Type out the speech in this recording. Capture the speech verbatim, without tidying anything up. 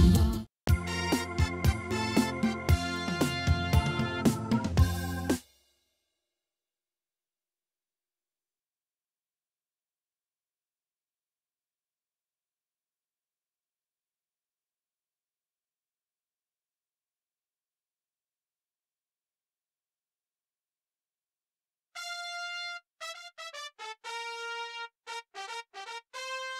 (no speech)